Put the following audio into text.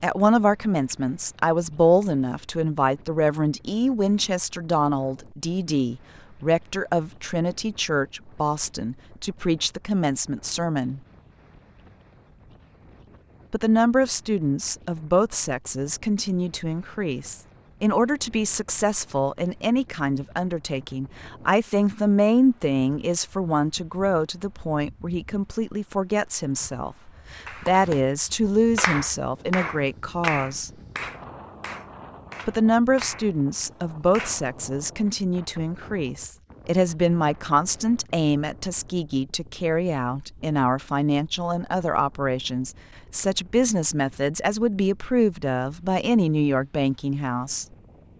At one of our commencements I was bold enough to invite the Reverend E. Winchester Donald, D.D., rector of Trinity Church, Boston, to preach the commencement sermon. But the number of students of both sexes continued to increase. In order to be successful in any kind of undertaking, I think the main thing is for one to grow to the point where he completely forgets himself. That is, to lose himself in a great cause. But the number of students of both sexes continued to increase. It has been my constant aim at Tuskegee to carry out, in our financial and other operations, such business methods as would be approved of by any New York banking house.